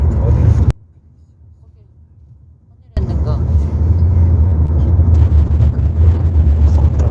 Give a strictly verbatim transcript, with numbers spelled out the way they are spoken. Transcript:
(no speech)